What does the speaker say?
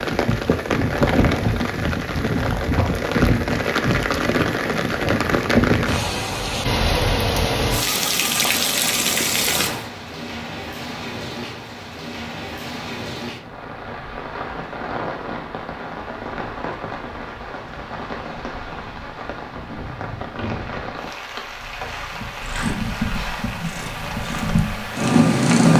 (no speech)